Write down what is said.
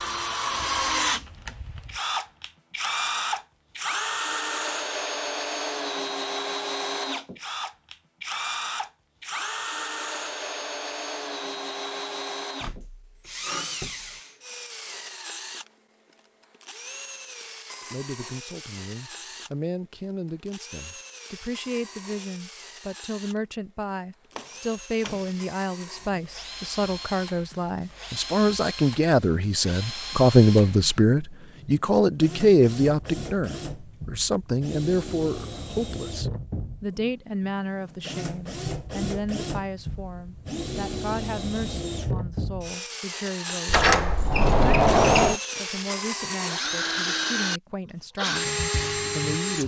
Maybe the consulting room. A man cannoned against him. Depreciate the vision, but till the merchant buy, still fable in the Isles of Spice the subtle cargoes lie. As far as I can gather, he said, coughing above the spirit, you call it decay of the optic nerve, or something, and therefore hopeless. The date and manner of the shame, and then the pious form, that God have mercy upon the soul, the jury wrote. The fact of the more recent manuscript is exceedingly quaint and strong. And they needed